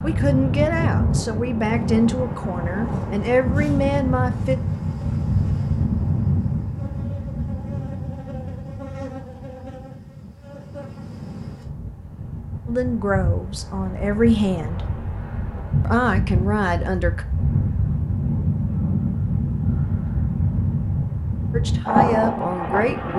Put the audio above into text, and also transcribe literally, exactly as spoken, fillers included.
We couldn't get out, so we backed into a corner, and every man my fit... groves on every hand. I can ride under... perched high up on great...